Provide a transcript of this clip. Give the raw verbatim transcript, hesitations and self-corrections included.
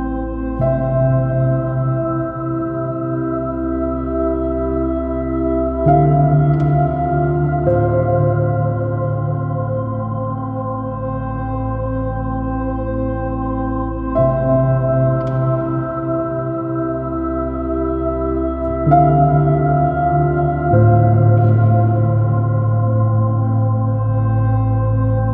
(no speech)